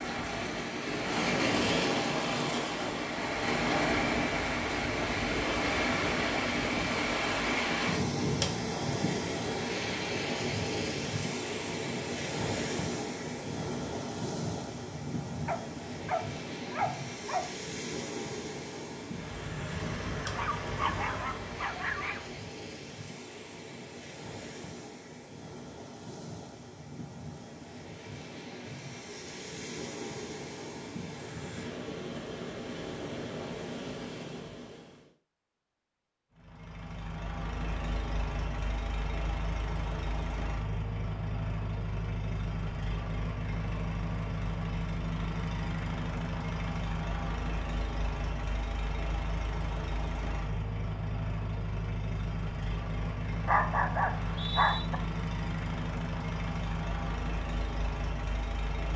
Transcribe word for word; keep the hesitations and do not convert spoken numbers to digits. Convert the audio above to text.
(no speech)